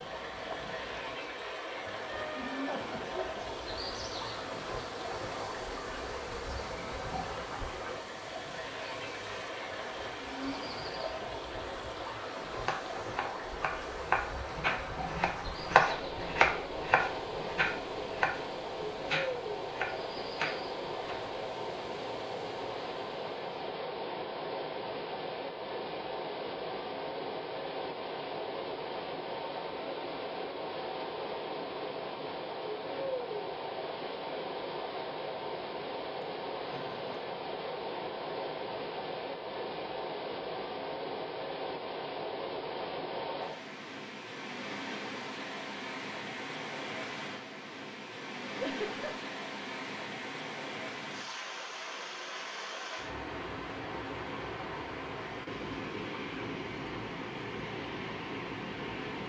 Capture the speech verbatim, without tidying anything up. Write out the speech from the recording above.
(no speech)